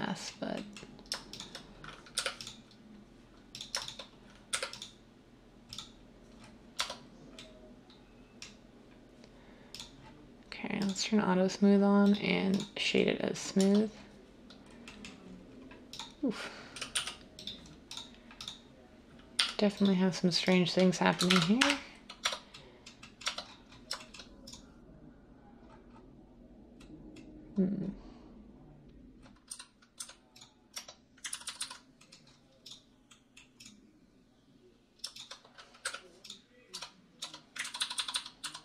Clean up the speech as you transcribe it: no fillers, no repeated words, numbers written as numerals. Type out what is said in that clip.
mess, but okay, let's turn auto smooth on and shade it as smooth. Oof. Definitely have some strange things happening here.